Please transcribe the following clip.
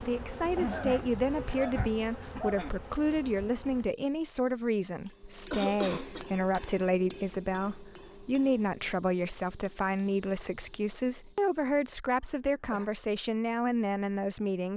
The excited state you then appeared to be in would have precluded your listening to any sort of reason. Stay, interrupted Lady Isabel. You need not trouble yourself to find needless excuses. I overheard scraps of their conversation now and then in those meetings.